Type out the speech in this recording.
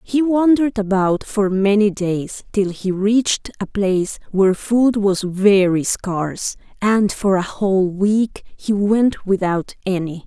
He wandered about for many days till he reached a place where food was very scarce, and for a whole week he went without any.